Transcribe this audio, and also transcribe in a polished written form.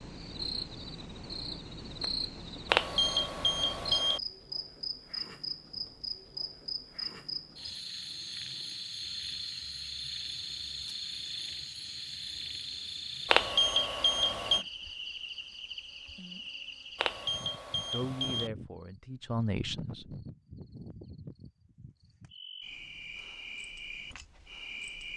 Go ye therefore and teach all nations.